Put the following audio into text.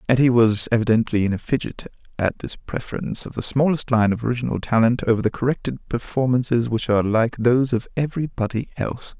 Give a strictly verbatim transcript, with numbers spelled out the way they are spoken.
Etty was evidently in a fidget at this preference of the smallest line of original talent over the corrected performances which are like those of everybody else.